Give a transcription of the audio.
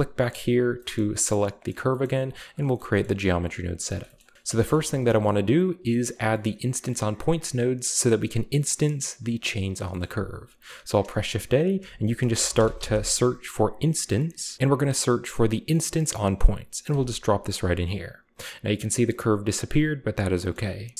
Click back here to select the curve again, and we'll create the geometry node setup. So the first thing that I want to do is add the instance on points nodes so that we can instance the chains on the curve. So I'll press Shift A, and you can just start to search for instance, and we're going to search for the instance on points, and we'll just drop this right in here. Now you can see the curve disappeared, but that is okay.